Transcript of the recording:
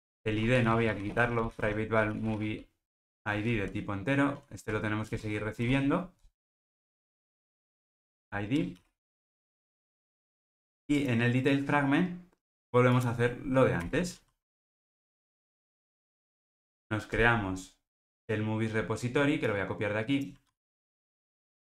El ID no había que quitarlo, Private Val Movie ID de tipo entero. Este lo tenemos que seguir recibiendo. ID. Y en el Detail Fragment volvemos a hacer lo de antes. Nos creamos el Movies Repository, que lo voy a copiar de aquí.